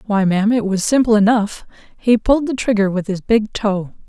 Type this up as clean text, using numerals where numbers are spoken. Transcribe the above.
Why, ma'am, it was simple enough. He pulled the trigger with his big toe.